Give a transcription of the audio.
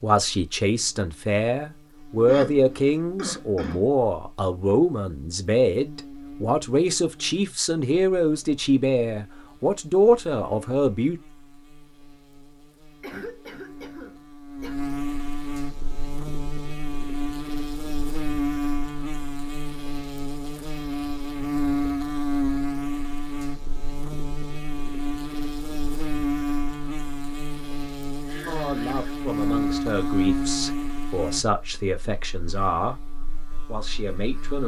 Was she chaste and fair? Worthier kings, or more a Roman's bed? What race of chiefs and heroes did she bear? What daughter of her beauty? Love from amongst her griefs, for such the affections are. Was she a matron